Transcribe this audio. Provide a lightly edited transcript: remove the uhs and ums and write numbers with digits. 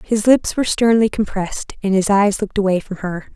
His lips were sternly compressed, and his eyes looked away from her.